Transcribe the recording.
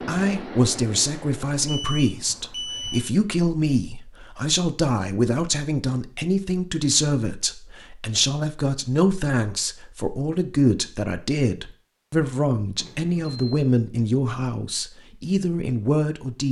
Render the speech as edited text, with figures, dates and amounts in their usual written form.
I was their sacrificing priest. If you kill me, I shall die without having done anything to deserve it, and shall have got no thanks for all the good that I did. I never wronged any of the women in your house, either in word or deed.